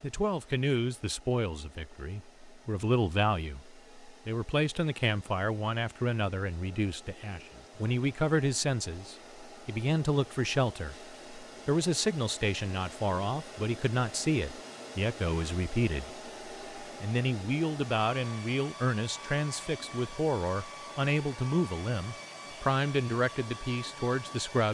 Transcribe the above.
The 12 canoes, the spoils of victory, were of little value. They were placed on the campfire one after another and reduced to ashes. When he recovered his senses, he began to look for shelter. There was a signal station not far off, but he could not see it. The echo was repeated. And then he wheeled about in real earnest, transfixed with horror, unable to move a limb, primed and directed the piece towards the scrub